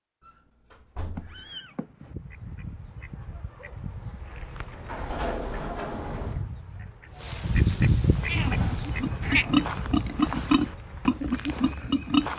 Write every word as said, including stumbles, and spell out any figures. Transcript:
(no speech)